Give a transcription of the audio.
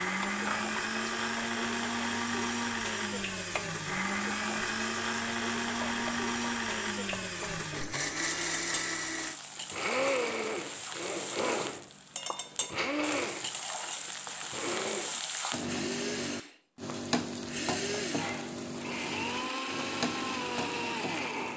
(no speech)